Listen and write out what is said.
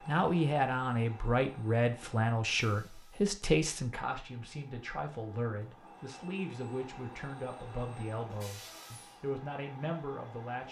Now he had on a bright red flannel shirt. His tastes in costume seemed a trifle lurid, the sleeves of which were turned up above the elbows. There was not a member of the Latch